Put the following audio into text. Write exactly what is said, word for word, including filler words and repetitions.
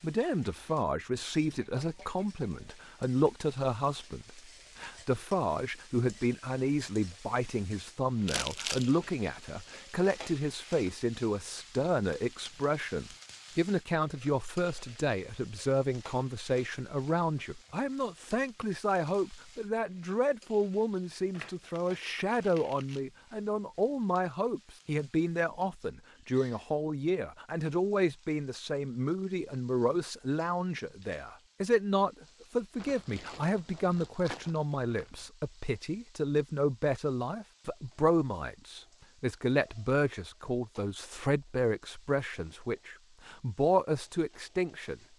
Madame Defarge received it as a compliment, and looked at her husband. Defarge, who had been uneasily biting his thumbnail and looking at her, collected his face into a sterner expression. Give an account of your first day at observing conversation around you. I am not thankless, I hope, but that dreadful woman seems to throw a shadow on me and on all my hopes. He had been there often, during a whole year, and had always been the same moody and morose lounger there. Is it not, for, forgive me, I have begun the question on my lips, a pity to live no better life? For bromides, as Gelett Burgess called those threadbare expressions which bore us to extinction,